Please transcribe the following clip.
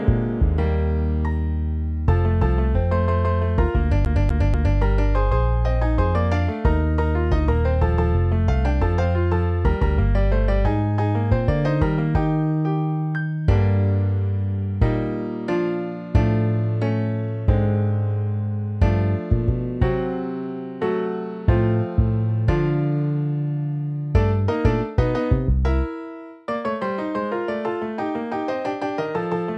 (no speech)